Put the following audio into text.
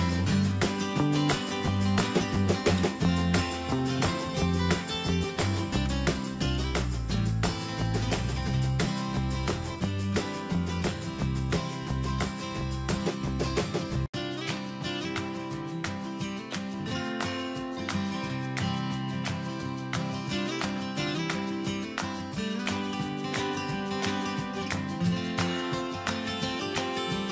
(no speech)